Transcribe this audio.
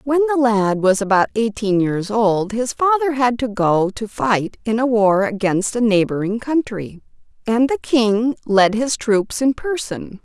When the lad was about 18 years old, his father had to go to fight in a war against a neighboring country, and the king led his troops in person.